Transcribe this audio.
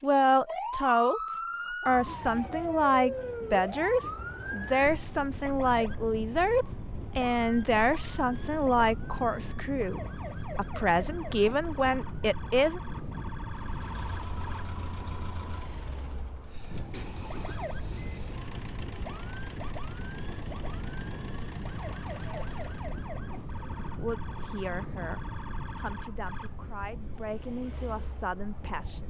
Well, toads are something like badgers, they're something like lizards, and they're something like corkscrew, a present given when it is. Would hear her, Humpty Dumpty cried, breaking into a sudden passion.